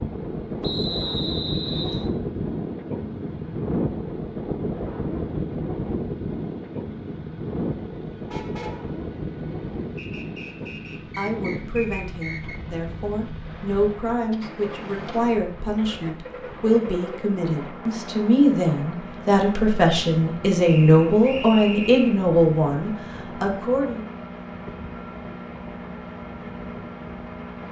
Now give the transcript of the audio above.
I would prevent him. Therefore, no crimes which require punishment will be committed. To me, then, that a profession is a noble or an ignoble one, according